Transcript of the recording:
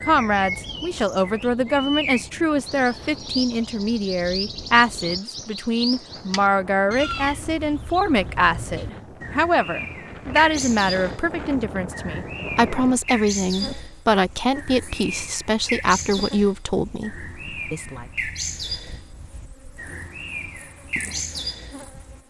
Comrades, we shall overthrow the government as true as there are 15 intermediary acids between margaric acid and formic acid. However, that is a matter of perfect indifference to me. I promise everything, but I can't be at peace, especially after what you have told me. It's like...